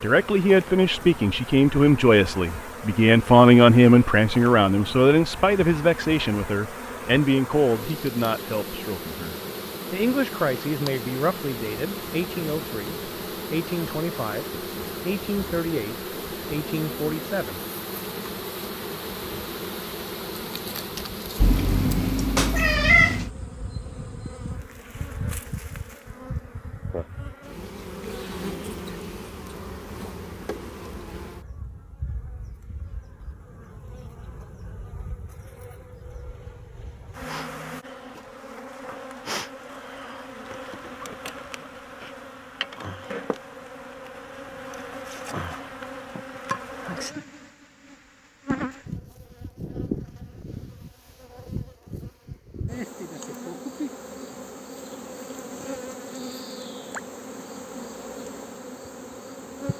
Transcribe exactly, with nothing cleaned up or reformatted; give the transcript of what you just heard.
Directly he had finished speaking, she came to him joyously, began fawning on him and prancing around him, so that in spite of his vexation with her, and being cold, he could not help stroking her. The English crises may be roughly dated eighteen oh three, eighteen twenty-five, eighteen thirty-eight, eighteen forty-seven.